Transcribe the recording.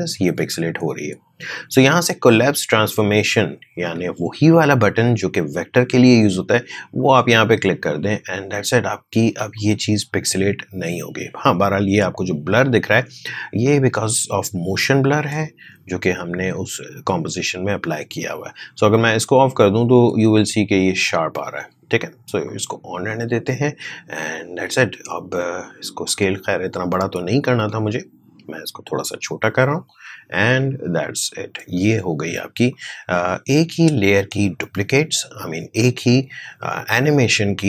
ये पिक्सेलेट हो रही है। सो यहाँ से कोलैप्स ट्रांसफॉर्मेशन यानी वही वाला बटन जो कि वेक्टर के लिए यूज होता है वो आप यहाँ पे क्लिक कर दें एंड दैट्स इट, आपकी अब ये चीज़ पिक्सेलेट नहीं होगी। हाँ, बहरहाल ये आपको जो ब्लर दिख रहा है ये बिकॉज ऑफ मोशन ब्लर है जो कि हमने उस कॉम्पोजिशन में अप्लाई किया हुआ है। सो अगर मैं इसको ऑफ कर दूँ तो यू विल सी कि ये शार्प आ रहा है, ठीक है। सो इसको ऑन रहने देते हैं एंड दैट्स इट। अब इसको स्केल खैर इतना बड़ा तो नहीं करना था मुझे, मैं इसको थोड़ा सा छोटा कर रहा हूँ एंड दैट्स इट। ये हो गई आपकी एक ही लेयर की डुप्लीकेट्स, एक ही एनिमेशन की